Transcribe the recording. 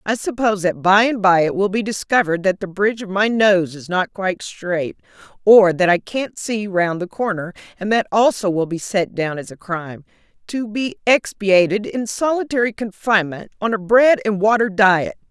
I suppose that by and by it will be discovered that the bridge of my nose is not quite straight, or that I can't see round the corner, and that also will be set down as a crime, to be expiated in solitary confinement on a bread and water diet.